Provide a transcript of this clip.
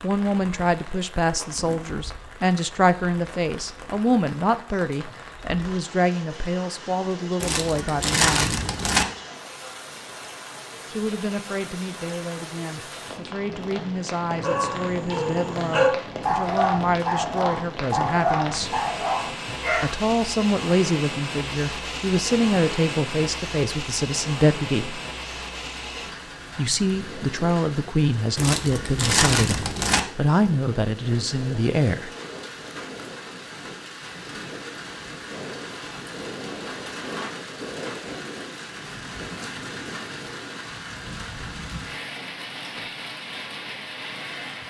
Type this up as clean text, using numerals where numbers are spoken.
One woman tried to push past the soldiers and to strike her in the face, a woman not 30, and who was dragging a pale, swallowed little boy by the arm. She would have been afraid to meet Daylight again, afraid to read in his eyes that story of his dead love, which alone might have destroyed her present happiness. A tall, somewhat lazy-looking figure, he was sitting at a table face-to-face with the citizen deputy. You see, the trial of the Queen has not yet been decided on, but I know that it is in the air.